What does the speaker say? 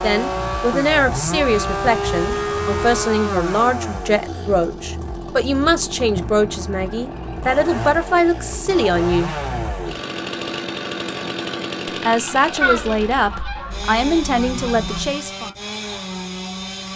Then, with an air of serious reflection, unfastening her large jet brooch. "But you must change brooches, Maggie. That little butterfly looks silly on you." As Satchel is laid up, I am intending to let the chase